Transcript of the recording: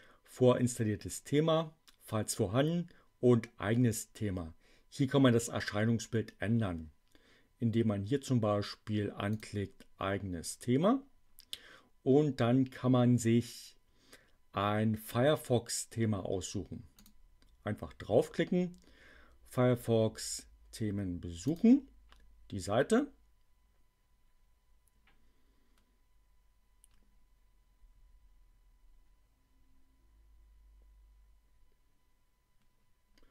vorinstalliertes Thema, falls vorhanden, und eigenes Thema. Hier kann man das Erscheinungsbild ändern, indem man hier zum Beispiel anklickt, eigenes Thema, und dann kann man sich ein Firefox-Thema aussuchen. Einfach draufklicken, Firefox-Themen besuchen, die Seite.